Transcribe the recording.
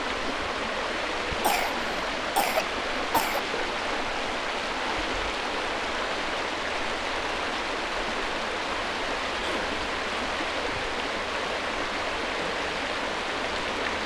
(no speech)